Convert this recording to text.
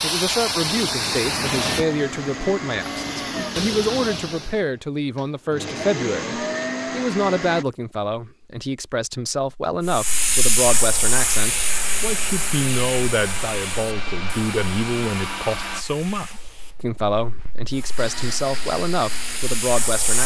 It was a sharp rebuke of Bates for his failure to report my absence, and he was ordered to prepare to leave on the 1st of February. He was not a bad-looking fellow, and he expressed himself well enough, with a broad Western accent. Why should he know that diabolical good and evil when it costs so much? Fellow, and he expressed himself well enough, with a broad Western accent.